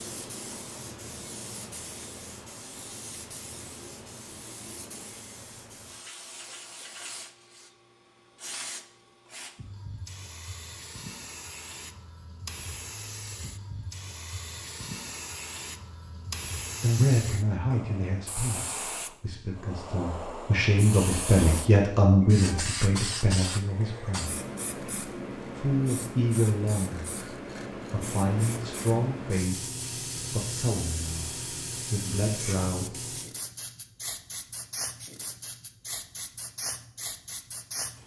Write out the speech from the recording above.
The red and the height in the XP, whispered Gaston, ashamed of his belly, yet unwilling to pay the penalty of his pride. Full of eager longing, a fine, strong face, but sullen, with black brow.